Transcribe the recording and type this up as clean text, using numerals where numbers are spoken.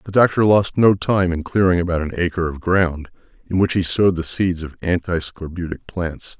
The doctor lost no time in clearing about an acre of ground, in which he sowed the seeds of anti-scorbutic plants.